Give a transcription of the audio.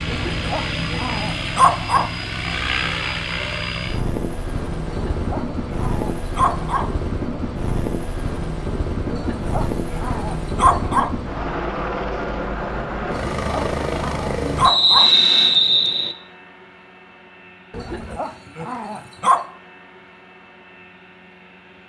(no speech)